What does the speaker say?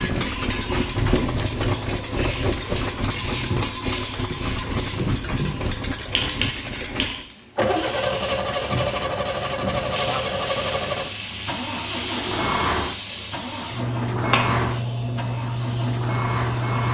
(no speech)